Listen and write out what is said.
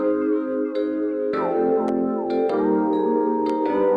(no speech)